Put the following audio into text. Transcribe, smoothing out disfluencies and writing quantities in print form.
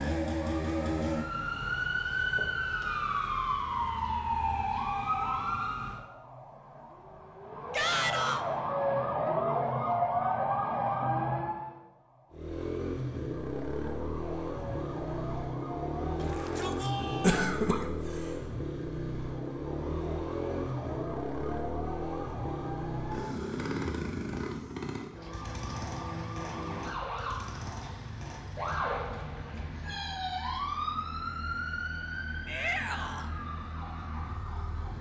(no speech)